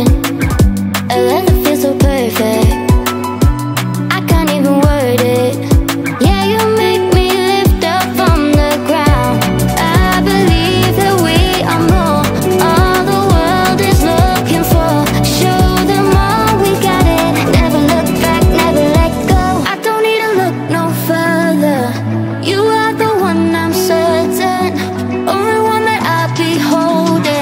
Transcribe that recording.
a love that feels so perfect. I can't even word it. Yeah, you make me lift up from the ground. I believe that we are more, all the world is looking for. Show them all we got it. Never look back, never let go. I don't need to look no further. You are the one I'm certain, only one that I behold.